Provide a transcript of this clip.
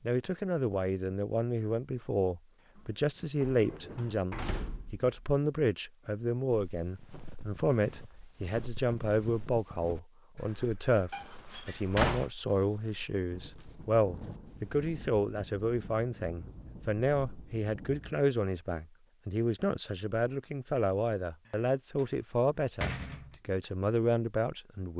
Now he took another way than the one he went before, but just as he leaped and jumped, he got upon the bridge over the moor again, and from it he had to jump over a bog hole on to a turf, that he might not soil his shoes. Well, the goody thought that a very fine thing, for now he had good clothes on his back, and he was not such a bad looking fellow either. The lad thought it far better to go to Mother Roundabout and